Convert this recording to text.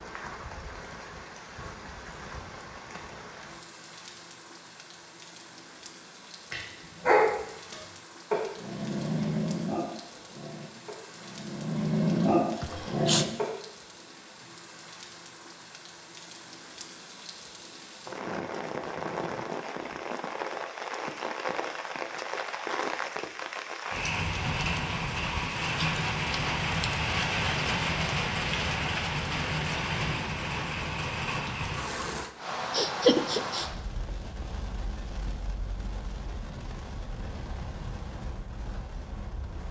(no speech)